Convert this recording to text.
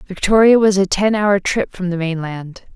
Victoria was a 10-hour trip from the mainland.